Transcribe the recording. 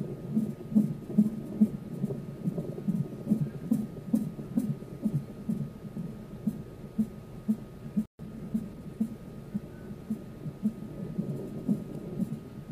(no speech)